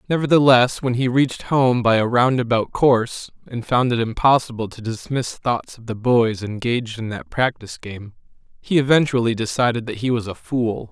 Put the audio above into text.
Nevertheless, when he reached home by a roundabout course and found it impossible to dismiss thoughts of the boys engaged in that practice game, he eventually decided that he was a fool